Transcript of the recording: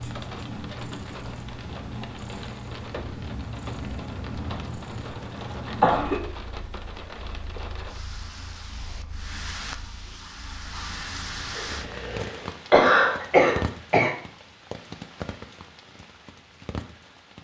(no speech)